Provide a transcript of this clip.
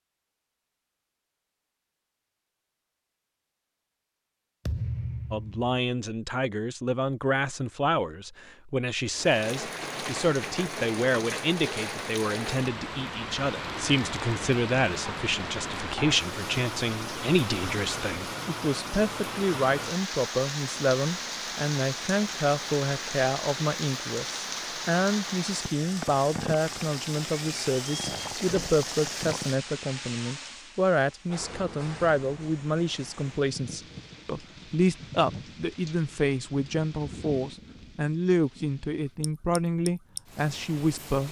Lions and tigers live on grass and flowers, when, as she says, the sort of teeth they wear would indicate that they were intended to eat each other. Seems to consider that a sufficient justification for chancing any dangerous thing. It was perfectly right and proper, Miss Levin, and I thank her for her care of my interests. And Mrs. King bowed her acknowledgment of the service with a perfect castanet accompaniment, whereat Miss Cotton bridled with malicious complacency. Lifted up the hidden face with gentle force, and looked into it imploringly as she whispered